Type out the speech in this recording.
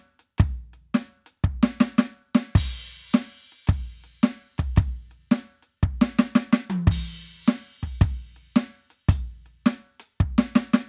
(no speech)